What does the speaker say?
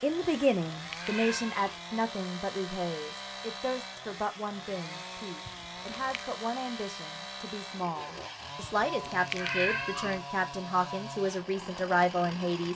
In the beginning, the nation asks nothing but repose. It thirsts for but one thing, peace. It has but one ambition, to be small. The slightest, Captain Kidd, returned Captain Hawkins, who was a recent arrival in Hades.